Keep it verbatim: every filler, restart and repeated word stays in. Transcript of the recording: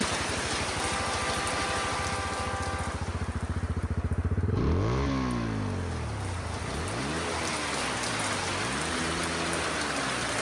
(no speech)